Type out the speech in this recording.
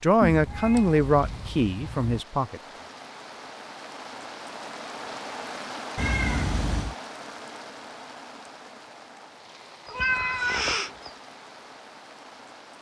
drawing a cunningly wrought key from his pocket.